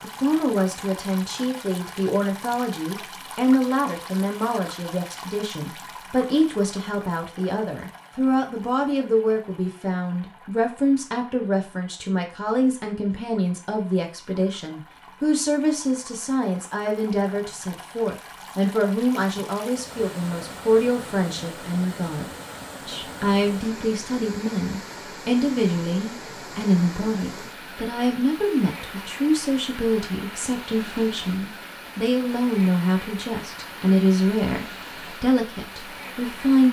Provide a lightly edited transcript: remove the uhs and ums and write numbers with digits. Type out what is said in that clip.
The former was to attend chiefly to the ornithology, and the latter to the mammalogy of the expedition, but each was to help out the other. Throughout the body of the work will be found reference after reference to my colleagues and companions of the expedition, whose services to science I have endeavored to set forth, and for whom I shall always feel the most cordial friendship and regard. I have deeply studied men, individually and in the body, but I have never met with true sociability except in Frenchmen. They alone know how to jest, and it is rare, delicate, refined